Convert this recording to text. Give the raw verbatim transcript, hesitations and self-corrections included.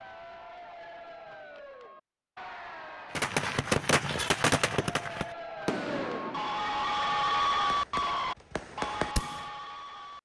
(no speech)